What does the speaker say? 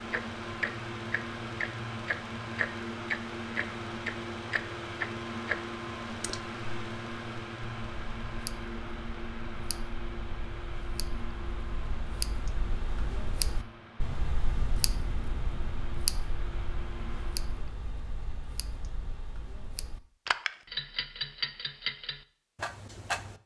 (no speech)